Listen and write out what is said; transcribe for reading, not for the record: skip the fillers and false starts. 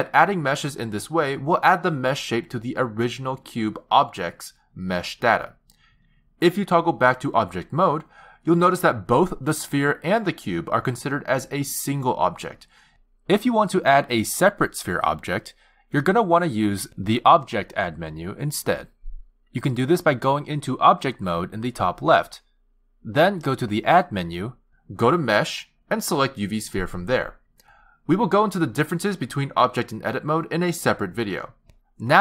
Adding meshes in this way will add the mesh shape to the original cube object's mesh data. If you toggle back to object mode, you'll notice that both the sphere and the cube are considered as a single object. If you want to add a separate sphere object, you're going to want to use the Object Add menu instead. You can do this by going into Object Mode in the top left. Then go to the Add menu, go to Mesh, and select UV Sphere from there. We will go into the differences between Object and Edit mode in a separate video. Now